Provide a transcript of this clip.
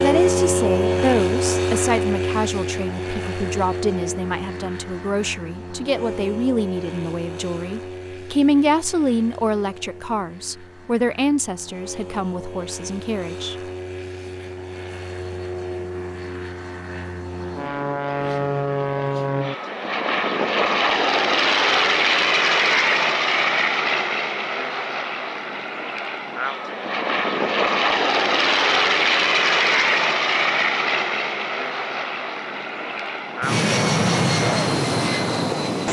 That is to say, those, aside from a casual trade with people who dropped in as they might have done to a grocery to get what they really needed in the way of jewelry, came in gasoline or electric cars, where their ancestors had come with horses and carriage.